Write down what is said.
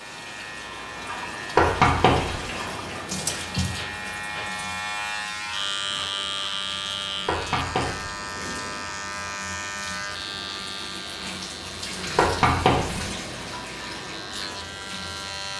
(no speech)